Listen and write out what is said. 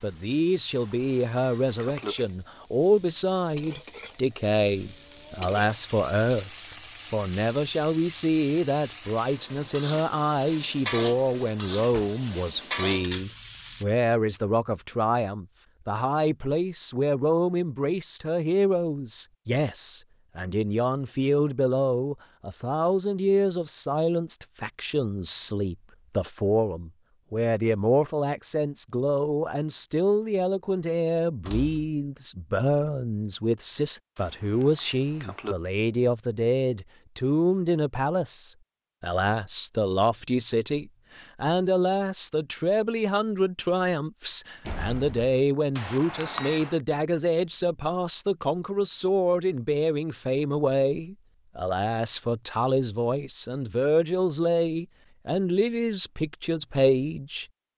but these shall be her resurrection, all beside decay. Alas for earth, for never shall we see that brightness in her eyes she bore when Rome was free. Where is the rock of triumph, the high place where Rome embraced her heroes? Yes, and in yon field below 1,000 years of silenced factions sleep. The Forum, where the immortal accents glow, and still the eloquent air breathes, burns with But who was she, the lady of the dead, tombed in a palace? Alas, the lofty city, and alas, the trebly 100 triumphs, and the day when Brutus made the dagger's edge surpass the conqueror's sword in bearing fame away. Alas for Tully's voice and Virgil's lay, and Livy's pictured page.